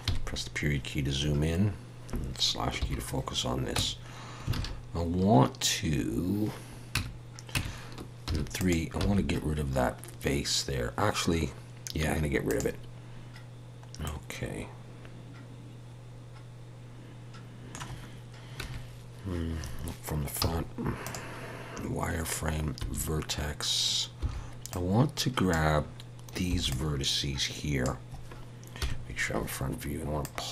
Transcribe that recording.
Press the period key to zoom in, and slash key to focus on this. I want to get rid of that face there. Actually, yeah, I'm going to get rid of it. Okay. Look from the front. Wireframe, vertex. I want to grab these vertices here. Make sure I have a front view. I want to